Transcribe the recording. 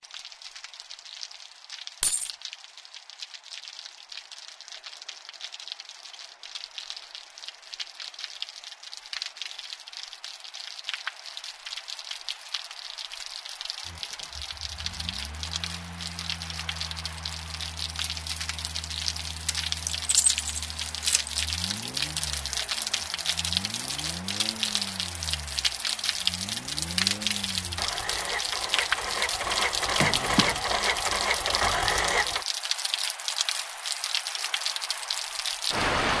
(no speech)